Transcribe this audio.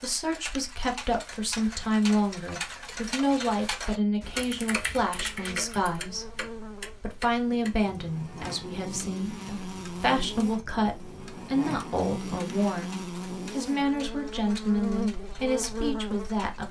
The search was kept up for some time longer, with no light but an occasional flash from the skies, but finally abandoned, as we have seen. Fashionable cut, and not old or worn, his manners were gentlemanly, and his speech was that of